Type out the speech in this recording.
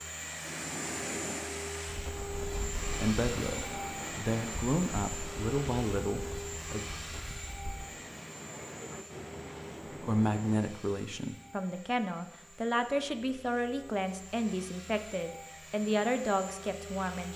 and Bedlow. They're grown up little by little, or magnetic relation. From the kennel, the latter should be thoroughly cleansed and disinfected, and the other dogs kept warm and